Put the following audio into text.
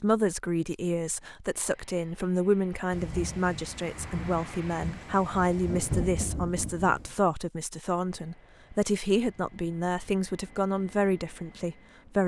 mother's greedy ears that sucked in from the womankind of these magistrates and wealthy men how highly Mr. This or Mr. That thought of Mr. Thornton, that if he had not been there things would have gone on very differently,